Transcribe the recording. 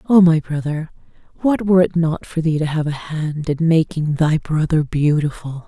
O my brother, what were it not for thee to have a hand in making thy brother beautiful?